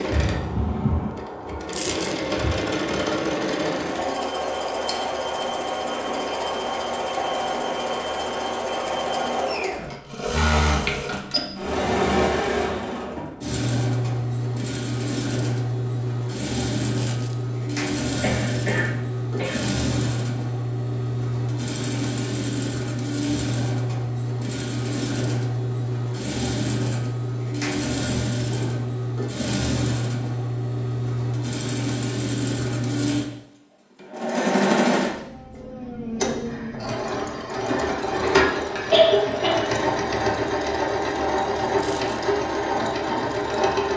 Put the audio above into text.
(no speech)